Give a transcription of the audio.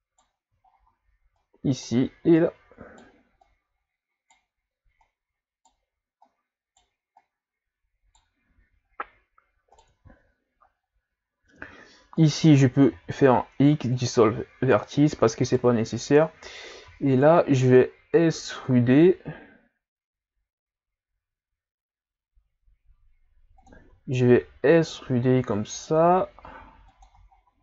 ici et là. Ici, je peux faire un X dissolve vertice parce que c'est pas nécessaire. Et là, je vais extruder. Je vais extruder comme ça.